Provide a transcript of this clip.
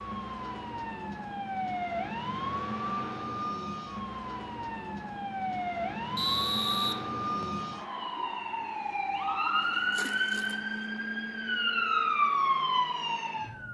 (no speech)